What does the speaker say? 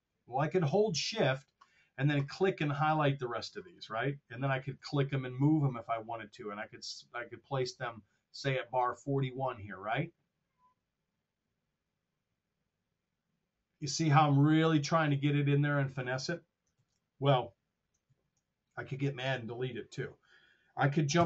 Well, I could hold shift and then click and highlight the rest of these, right? And then I could click them and move them if I wanted to, and I could place them, say, at bar 41 here, right? You see how I'm really trying to get it in there and finesse it? Well, I could get mad and delete it too. I could jump